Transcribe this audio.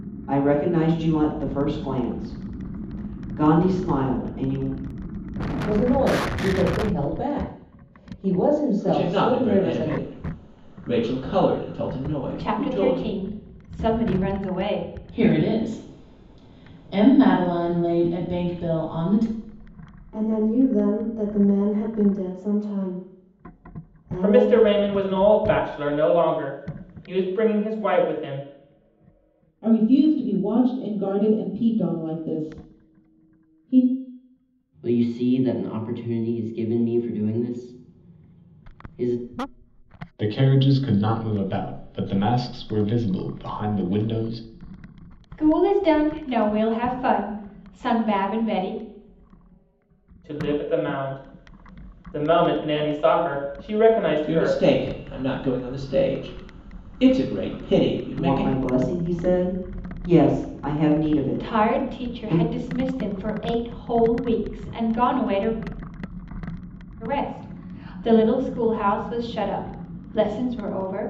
I recognized you at the first glance. Gandhi smiled, and you was annoyed because he held back. He was himself so nervous. Rachel colored and felt annoyed. Chapter 13. Somebody runs away. Here it is. M. Madeline laid a bank bill on the and I knew then that the man had been dead some time. For Mr. Raymond was an old bachelor no longer. He was bringing his wife with him. I refused to be watched and guarded and peeped on like this. Will you see that an opportunity is given me for doing this? The carriages could not move about, but the masks were visible behind the windows. School is done, now we'll have fun, sung Bab and Betty. To live at the Mound. The moment Nanny saw her, she recognized her. You're mistaken. I'm not going on the stage. It's a great pity. You want my blessing, he said. Yes, I have need of it. The tired teacher had dismissed him for 8 whole weeks and gone away to rest. The little schoolhouse was shut up. Lessons were over.